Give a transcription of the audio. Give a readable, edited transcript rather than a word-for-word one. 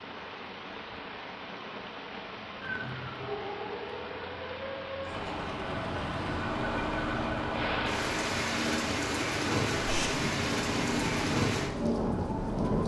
(no speech)